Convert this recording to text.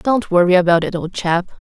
Don't worry about it, old chap.